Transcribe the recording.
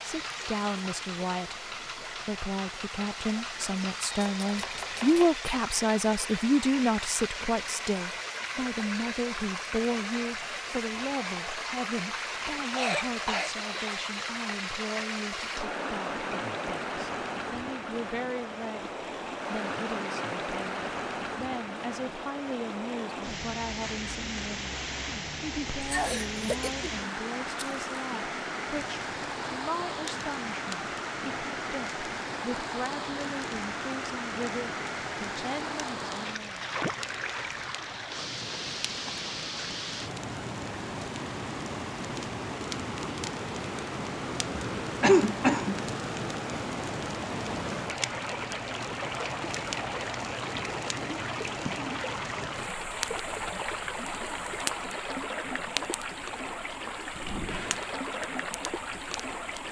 "Sit down, Mr. Wyatt," replied the captain, somewhat sternly. "You will capsize us if you do not sit quite still. By the mother who bore you, for the love of heaven, by your help and salvation, I implore you to put back your things." Then they grew very red, then hideously pale. Then, as if highly amused with what I had insinuated, he began a loud and boisterous laugh, which, to my astonishment, he kept up, with gradually increasing vigor, for 10 minutes or more.